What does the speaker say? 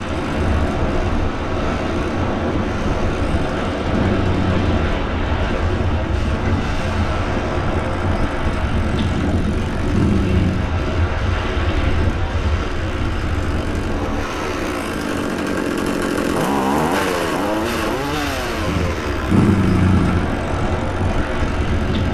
(no speech)